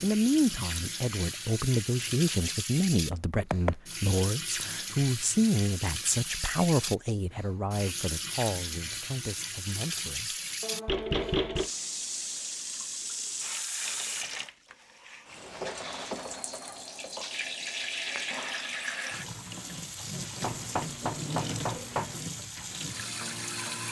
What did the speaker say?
In the meantime, Edward opened negotiations with many of the Breton lords, who, seeing that such powerful aid had arrived for the cause of the Countess of Montferrat.